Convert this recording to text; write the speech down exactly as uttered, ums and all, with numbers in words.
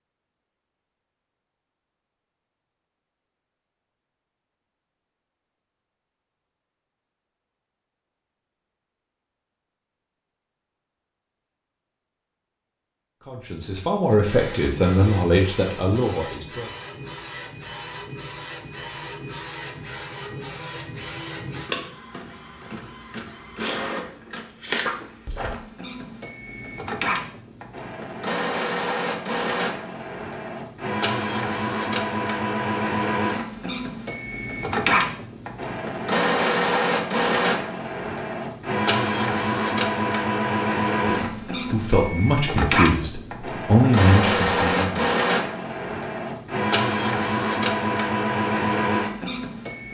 Conscience is far more effective than the knowledge that a law is broken. Who felt much confused, only managed to stay.